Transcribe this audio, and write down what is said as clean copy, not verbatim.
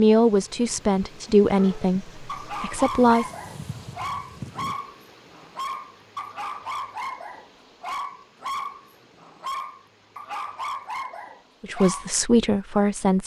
Mio was too spent to do anything, except lie. Which was the sweeter for her sense.